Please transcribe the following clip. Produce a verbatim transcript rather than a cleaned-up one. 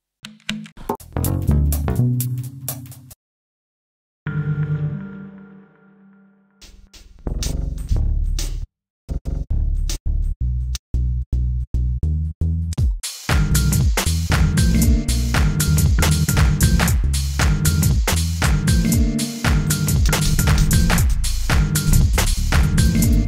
(no speech)